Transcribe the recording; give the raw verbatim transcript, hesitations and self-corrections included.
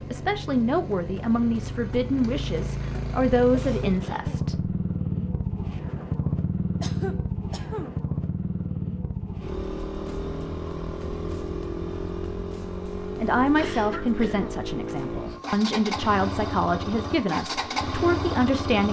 Especially noteworthy among these forbidden wishes are those of incest. And I myself can present such an example. Plunge into child psychology has given us toward the understanding